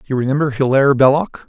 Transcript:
You remember Hilaire Belloc?